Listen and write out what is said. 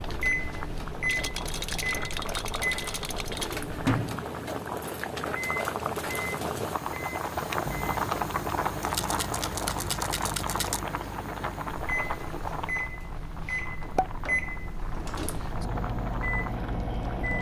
(no speech)